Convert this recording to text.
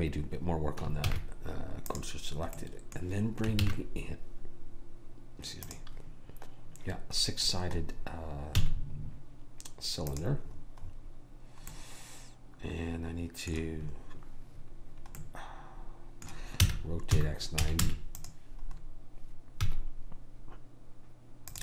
May do a bit more work on that. Codes are selected, and then bring in, excuse me, yeah, a 6-sided cylinder, and I need to rotate X90.